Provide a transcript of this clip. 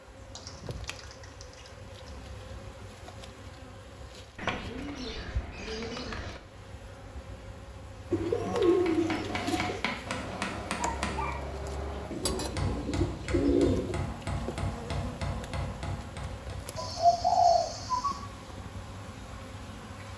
(no speech)